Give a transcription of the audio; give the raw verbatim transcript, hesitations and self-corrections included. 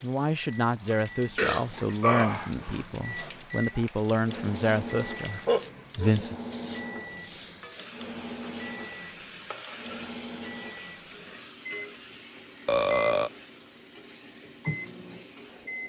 And why should not Zarathustra also learn from the people, when the people learn from Zarathustra? Vincent. Uh.